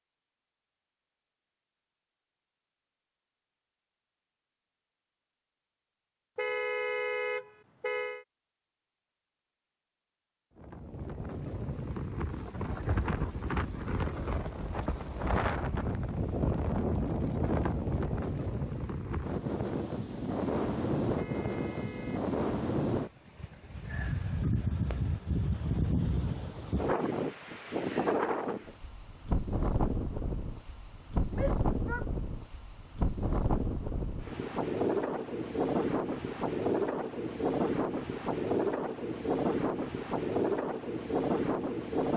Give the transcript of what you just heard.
(no speech)